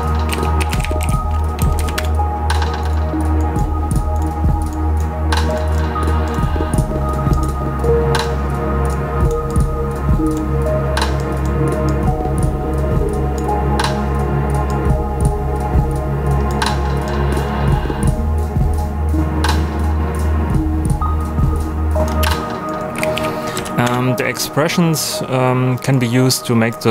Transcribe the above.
The expressions can be used to make the